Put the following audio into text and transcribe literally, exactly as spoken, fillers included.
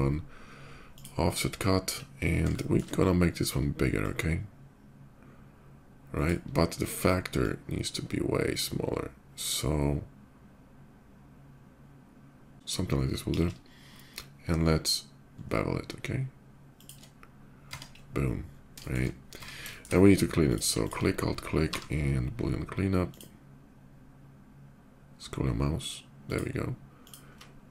one. Offset cut, and we're gonna make this one bigger, okay? Right, but the factor needs to be way smaller, so something like this will do. And let's bevel it, okay? Boom, right? And we need to clean it, so click, alt click, and boolean cleanup. Scroll your mouse, there we go.